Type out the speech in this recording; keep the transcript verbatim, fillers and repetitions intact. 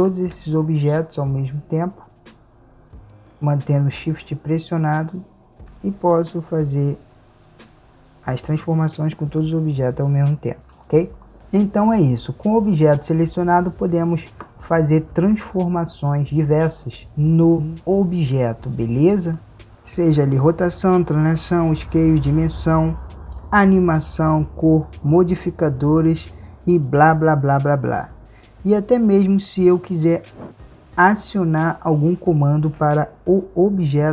todos esses objetos ao mesmo tempo, mantendo o Shift pressionado, e posso fazer as transformações com todos os objetos ao mesmo tempo, ok? Então é isso, com o objeto selecionado podemos fazer transformações diversas no objeto, beleza? Seja ali rotação, translação, scale, dimensão, animação, cor, modificadores e blá blá blá blá blá. E até mesmo se eu quiser acionar algum comando para o objeto